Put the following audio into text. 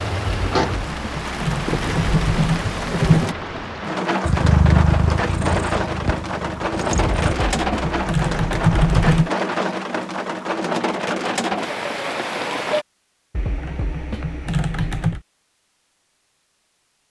(no speech)